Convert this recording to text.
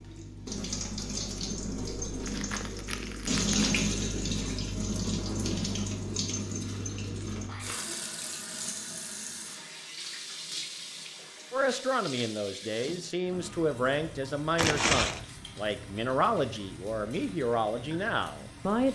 For astronomy in those days seems to have ranked as a minor science, like mineralogy or meteorology now. My